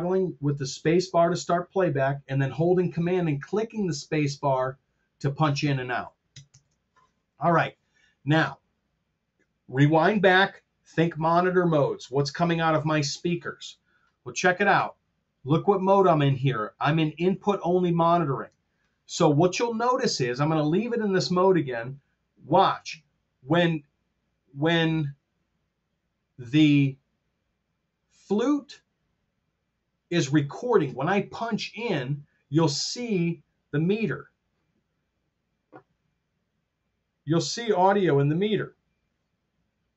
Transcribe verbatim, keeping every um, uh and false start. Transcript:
with the space bar to start playback, and then holding command and clicking the space bar to punch in and out. All right, now rewind back, think monitor modes. What's coming out of my speakers? Well, check it out. Look what mode I'm in here. I'm in input only monitoring. So what you'll notice is, I'm going to leave it in this mode again. Watch. When, when the flute is recording, when I punch in, you'll see the meter. You'll see audio in the meter.